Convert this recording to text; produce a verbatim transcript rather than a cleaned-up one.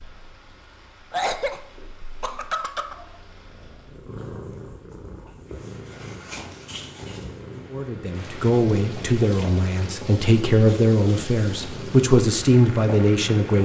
He ordered them to go away to their own lands and take care of their own affairs, which was esteemed by the nation a great